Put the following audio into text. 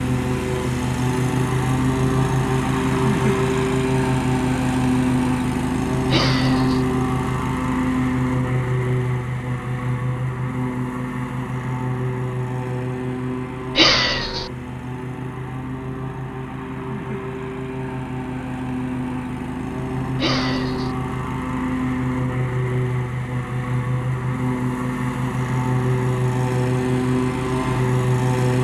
(no speech)